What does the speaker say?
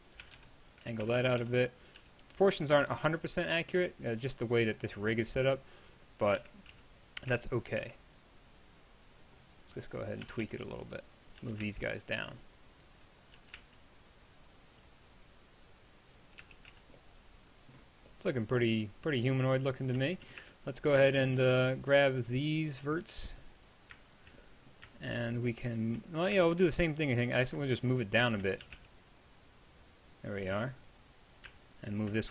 Angle that out a bit. Proportions aren't 100% accurate, just the way that this rig is set up, but that's okay. Let's just go ahead and tweak it a little bit. Move these guys down. It's looking pretty humanoid looking to me. Let's go ahead and grab these verts, and we can, well, yeah, we'll do the same thing. I think I just want to just move it down a bit. There we are, and move this